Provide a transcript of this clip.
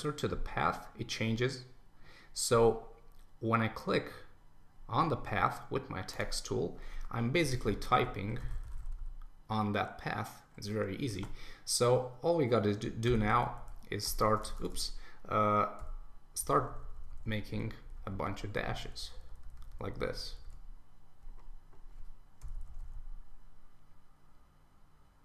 to the path, it changes. So when I click on the path with my text tool, I'm basically typing on that path. It's very easy. So all we got to do now is start making a bunch of dashes like this.